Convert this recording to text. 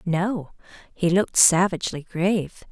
No, he looked savagely grave.